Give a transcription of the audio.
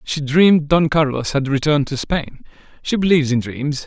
She dreamed Don Carlos had returned to Spain. She believes in dreams.